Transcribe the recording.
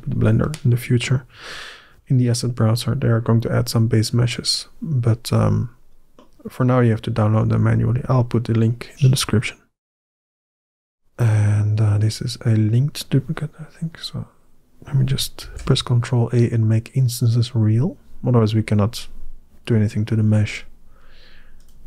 the Blender in the future. In the asset browser, they are going to add some base meshes, but for now you have to download them manually. I'll put the link in the description. And this is a linked duplicate, I think. So let me just press Ctrl-A and make instances real. Otherwise we cannot do anything to the mesh.